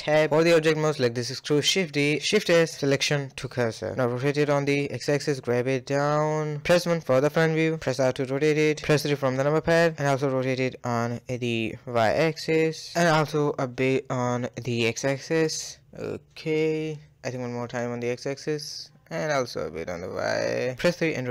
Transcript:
tab. For the object mouse, like this, screw Shift D, Shift S, selection to cursor. Now rotate it on the x-axis, grab it down, press 1 for the front view, press R to rotate it, press 3 from the number pad, and also rotate it on the y-axis, and also a bit on the x-axis. Okay, I think one more time on the x-axis, and also a bit on the y. Press 3 and